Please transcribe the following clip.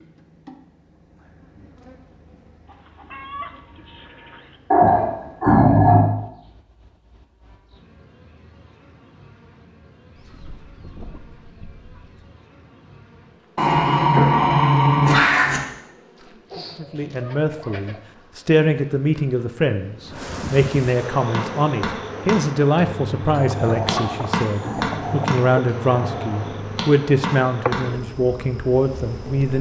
And mirthfully staring at the meeting of the friends, making their comments on it. "Here's a delightful surprise, Alexei," she said, looking around at Vronsky, who had dismounted and was walking towards them.